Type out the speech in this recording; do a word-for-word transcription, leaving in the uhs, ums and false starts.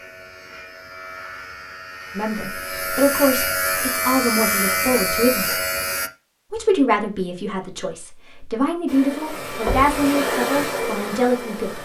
Remember. But of course, it's all the more to look forward to, isn't it? Which would you rather be if you had the choice? Divinely beautiful, or dazzlingly clever, or angelically good?